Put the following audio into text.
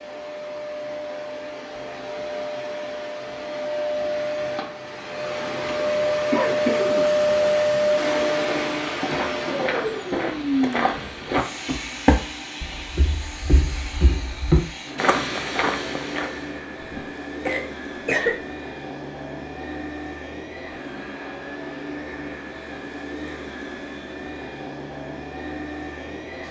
(no speech)